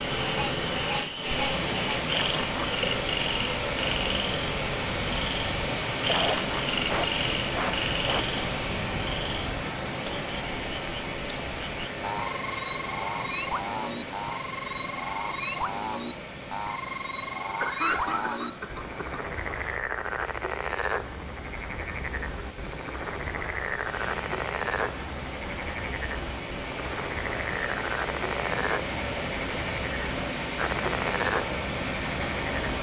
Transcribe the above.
(no speech)